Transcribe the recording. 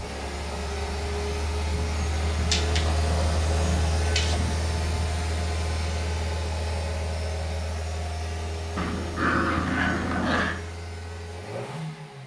(no speech)